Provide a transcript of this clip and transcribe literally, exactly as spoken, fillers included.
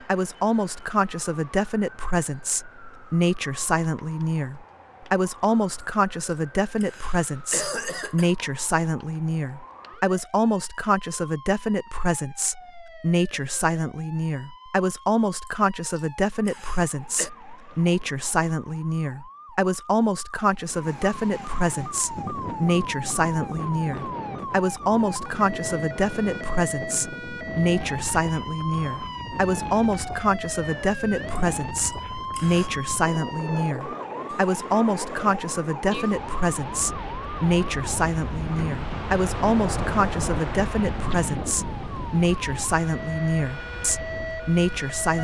I was almost conscious of a definite presence, nature silently near. I was almost conscious of a definite presence, nature silently near. I was almost conscious of a definite presence, nature silently near. I was almost conscious of a definite presence, nature silently near. I was almost conscious of a definite presence, nature silently near. I was almost conscious of a definite presence, nature silently near. I was almost conscious of a definite presence, nature silently near. I was almost conscious of a definite presence, nature silently near. I was almost conscious of a definite presence, nature silently near. Nature silently